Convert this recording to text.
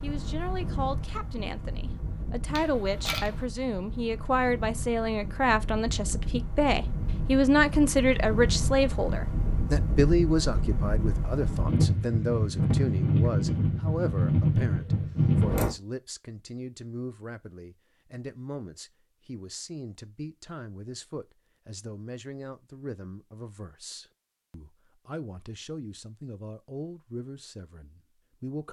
He was generally called Captain Anthony, a title which, I presume, he acquired by sailing a craft on the Chesapeake Bay. He was not considered a rich slaveholder. That Billy was occupied with other thoughts than those of tuning was, however, apparent, for his lips continued to move rapidly, and at moments he was seen to beat time with his foot, as though measuring out the rhythm of a verse. I want to show you something of our old River Severn. We will